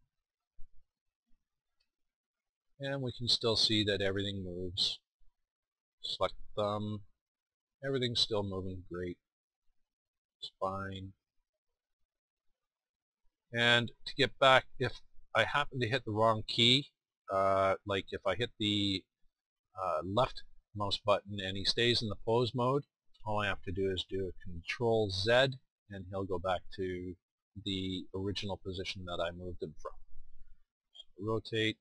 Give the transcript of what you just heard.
And we can still see that everything moves. Select thumb. Everything's still moving great. Spine. And to get back, if I happen to hit the wrong key, like if I hit the left mouse button and he stays in the pose mode, all I have to do is do a Control Z and he'll go back to the original position that I moved him from. So rotate,